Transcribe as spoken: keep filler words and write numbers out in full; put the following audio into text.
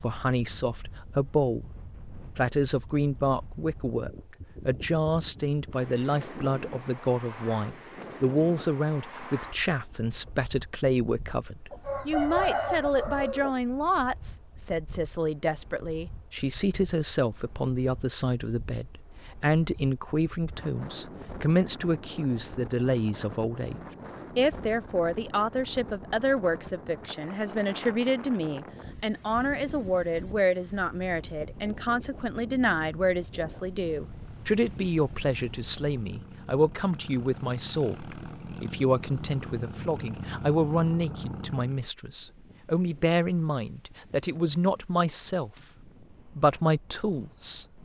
for honey soft, a bowl, platters of green bark wickerwork, a jar stained by the lifeblood of the god of wine. The walls around with chaff and spattered clay were covered. "You might settle it by drawing lots," said Cicely desperately. She seated herself upon the other side of the bed, and in quavering tones commenced to accuse the delays of old age. "If, therefore, the authorship of other works of fiction has been attributed to me, and honor is awarded where it is not merited, and consequently denied where it is justly due. Should it be your pleasure to slay me, I will come to you with my sword. If you are content with a flogging, I will run naked to my mistress. Only bear in mind that it was not myself, but my tools